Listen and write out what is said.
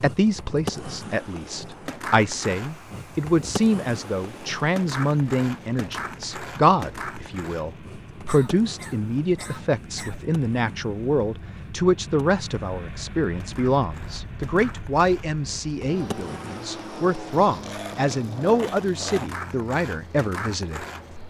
At these places, at least, I say, it would seem as though transmundane energies, God, if you will, produced immediate effects within the natural world to which the rest of our experience belongs. The great YMCA buildings were thronged as in no other city the writer ever visited.